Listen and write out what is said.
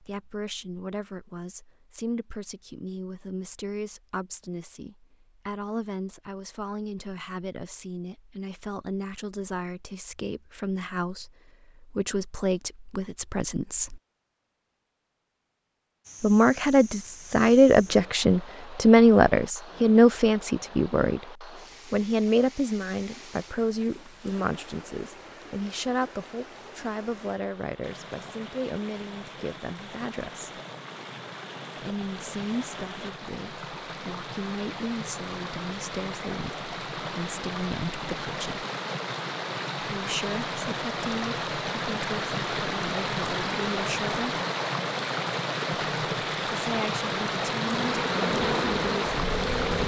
The apparition, whatever it was, seemed to persecute me with a mysterious obstinacy. At all events, I was falling into a habit of seeing it, and I felt a natural desire to escape from the house which was plagued with its presence. But Mark had a decided objection to many letters. He had no fancy to be worried. When he had made up his mind by prosy remonstrances, and he shut out the whole tribe of letter writers by simply omitting to give them his address. An insane spectral figure, walking lightly and slowly down the stairs they went, and Stanley entered the kitchen. "Are you sure?" said Captain Ward, looking towards the apartment where he was leaving the servant. "To say I shall be determined to find you a few days